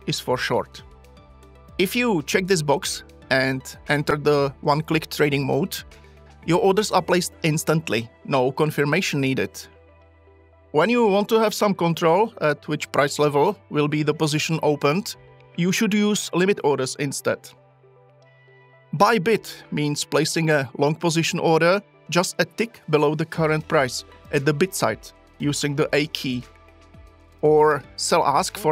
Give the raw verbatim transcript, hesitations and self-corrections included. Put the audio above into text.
is for short. If you check this box and enter the one-click trading mode, your orders are placed instantly, no confirmation needed. When you want to have some control at which price level will be the position opened, you should use limit orders instead. Buy bid means placing a long position order just a tick below the current price at the bid side using the A key. Or sell ask for